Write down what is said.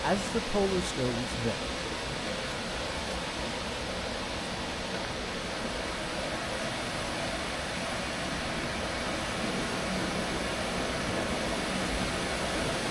as the polar snows melt.